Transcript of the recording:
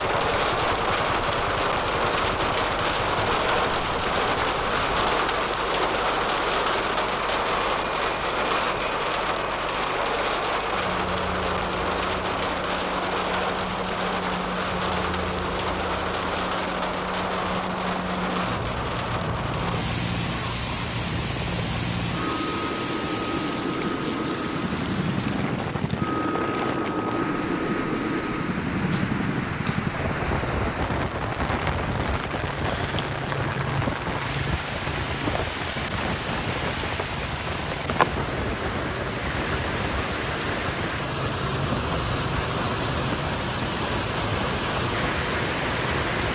(no speech)